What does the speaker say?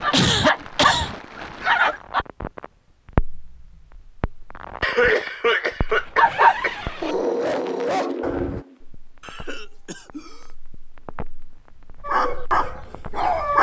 (no speech)